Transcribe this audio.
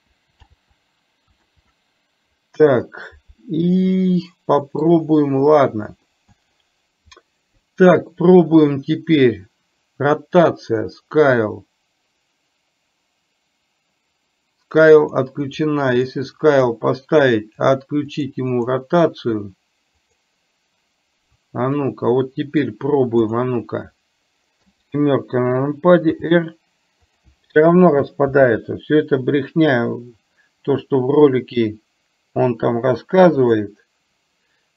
Так, и попробуем, ладно. Так, пробуем теперь. Ротация, Scale. Scale отключена. Если Scale поставить, а отключить ему ротацию. А ну-ка, вот теперь пробуем, а ну-ка. Семерка на нампаде, R. Все равно распадается. Все это брехня. То, что в ролике он там рассказывает.